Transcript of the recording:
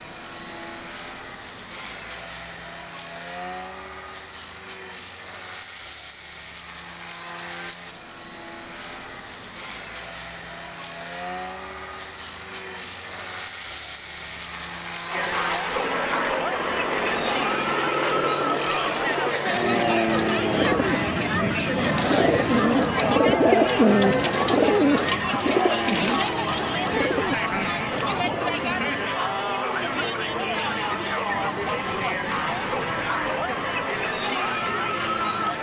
(no speech)